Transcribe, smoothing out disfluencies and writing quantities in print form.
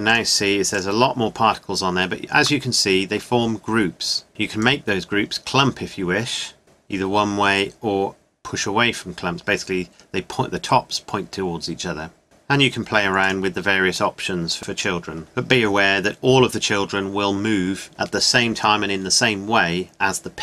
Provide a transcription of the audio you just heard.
Now see is there's a lot more particles on there, but as you can see they form groups. You can make those groups clump if you wish, either one way or push away from clumps. Basically they point, the tops point towards each other. And you can play around with the various options for children. But be aware that all of the children will move at the same time and in the same way as the